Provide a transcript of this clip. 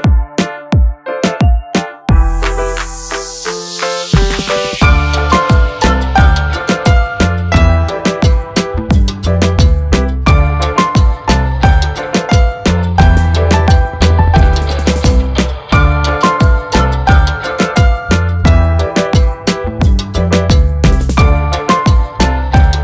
(no speech)